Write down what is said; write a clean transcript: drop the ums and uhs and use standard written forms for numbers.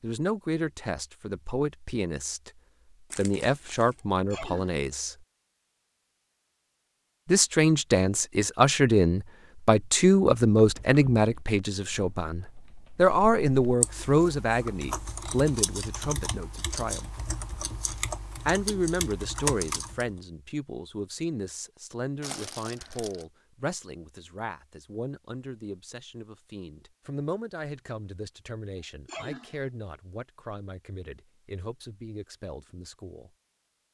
There was no greater test for the poet-pianist than the F-sharp minor Polonaise. This strange dance is ushered in by two of the most enigmatic pages of Chopin. There are in the work throes of agony blended with the trumpet notes of triumph. And we remember the stories of friends and pupils who have seen this slender, refined Pole wrestling with his wrath as one under the obsession of a fiend. From the moment I had come to this determination, I cared not what crime I committed, in hopes of being expelled from the school.